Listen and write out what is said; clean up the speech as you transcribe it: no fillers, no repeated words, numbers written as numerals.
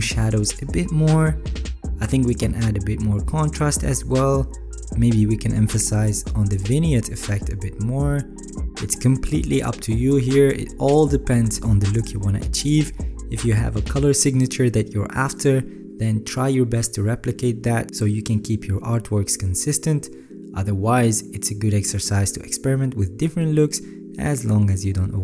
shadows a bit more. I think we can add a bit more contrast as well. Maybe we can emphasize on the vignette effect a bit more. It's completely up to you here. It all depends on the look you want to achieve. If you have a color signature that you're after, then try your best to replicate that so you can keep your artworks consistent. Otherwise, it's a good exercise to experiment with different looks as long as you don't